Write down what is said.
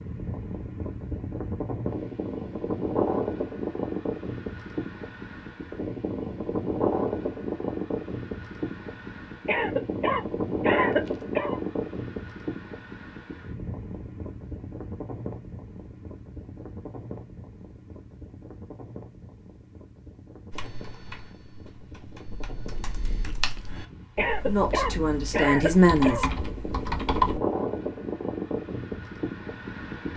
Not to understand his manners.